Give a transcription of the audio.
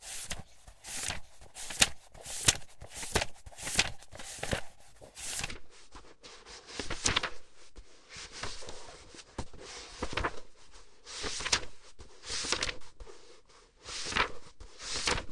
(no speech)